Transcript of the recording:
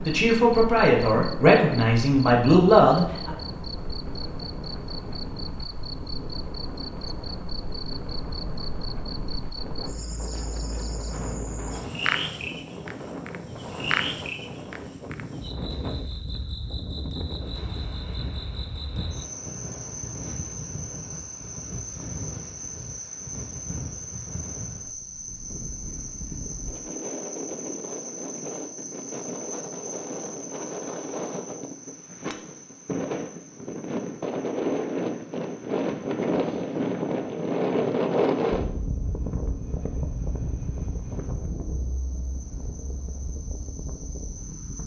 The cheerful proprietor, recognizing my blue blood,